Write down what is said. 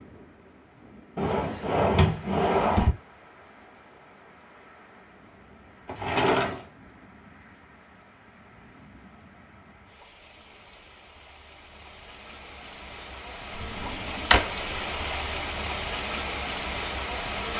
(no speech)